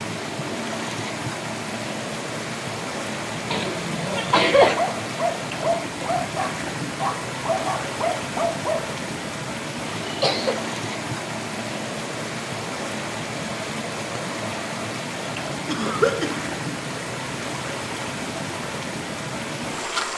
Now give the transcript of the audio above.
(no speech)